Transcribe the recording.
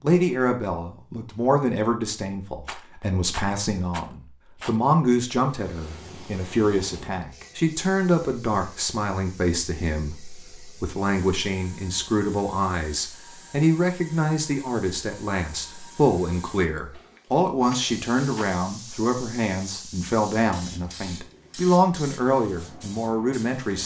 Lady Arabella looked more than ever disdainful and was passing on. The mongoose jumped at her in a furious attack. She turned up a dark, smiling face to him with languishing, inscrutable eyes, and he recognized the artist at last, full and clear. All at once she turned around, threw up her hands, and fell down in a faint. Belonged to an earlier and more rudimentary